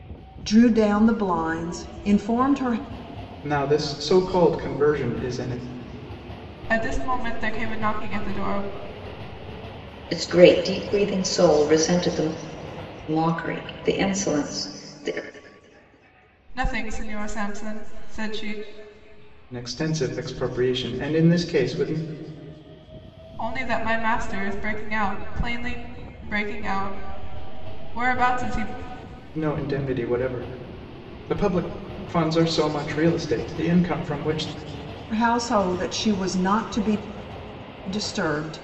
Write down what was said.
drew down the blinds, informed her. Now this so-called conversion is in it. At this moment there came a knocking at the door. Its great, deep-breathing soul resented the mockery, the insolence, Nothing, Senora Sampson, said she. An extensive expropriation, and in this case, with me? Only that my master is breaking out, plainly breaking out. Whereabouts is he? No indemnity whatever. The public funds are so much real estate, the income from which... Her household that she was not to be disturbed